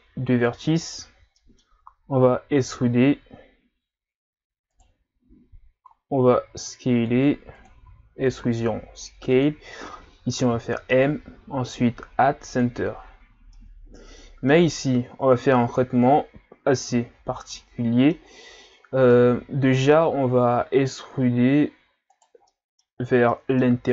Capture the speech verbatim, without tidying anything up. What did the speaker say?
deux vertices, on va extruder, on va scaler, extrusion, scale, ici on va faire M, ensuite Add Center. Mais ici on va faire un traitement assez particulier. Euh, déjà on va extruder vers l'intérieur.